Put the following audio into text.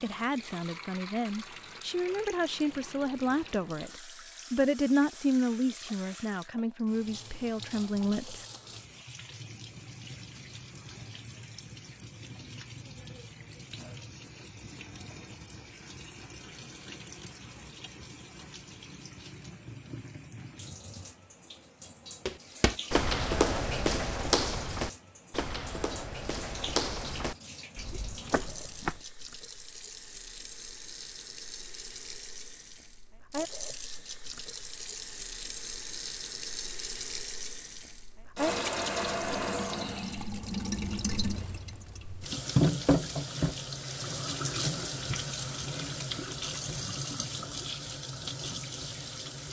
It had sounded funny then. She remembered how she and Priscilla had laughed over it. But it did not seem in the least humorous now, coming from Ruby's pale, trembling lips.